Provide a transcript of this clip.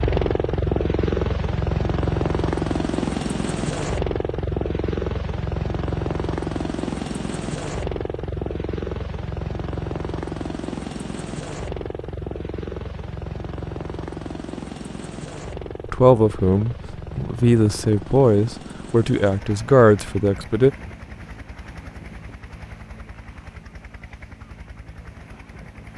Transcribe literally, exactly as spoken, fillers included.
twelve of whom, Vida's save boys, were to act as guards for the expedition.